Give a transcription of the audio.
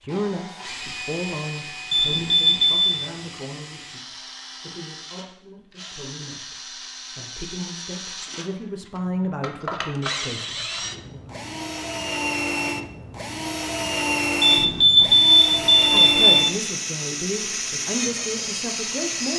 Sure enough, before long, Tony came hopping round the corner of the street, looking as obstinate as Tony met, and picking his step as if he were spying about for the cleanest places. Mrs. Jellyby was understood to suffer great